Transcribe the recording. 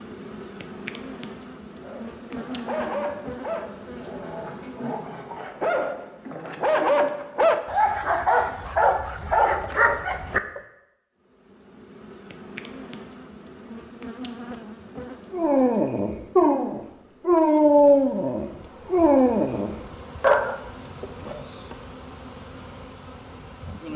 (no speech)